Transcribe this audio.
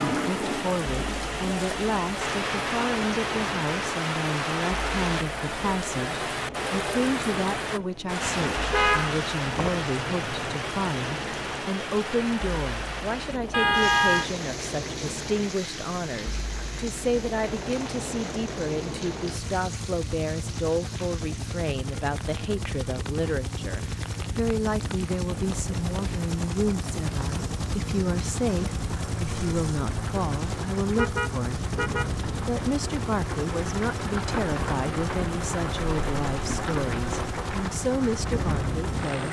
Look forward, and at last at the far end of the house and on the left hand of the passage, I came to that for which I searched, and which I verily hoped to find, an open door. Why should I take the occasion of such distinguished honors to say that I begin to see deeper into Gustave Flaubert's doleful refrain about the hatred of literature? Very likely there will be some water in the room, Sarah. If you are safe, if you will not fall, I will look for it. But Mr. Barclay was not to be terrified with any such old life stories, and so Mr. Barclay fell